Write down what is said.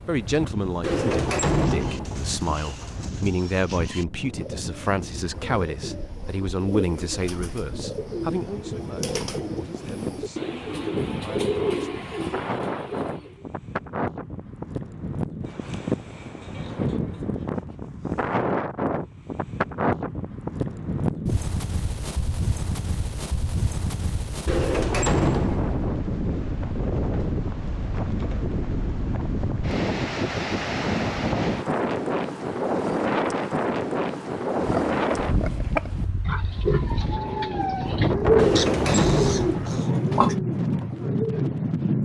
Very gentlemanlike, isn't it? Dick, with a smile, meaning thereby to impute it to Sir Francis as cowardice, that he was unwilling to say the reverse, having also learned what is there not to say.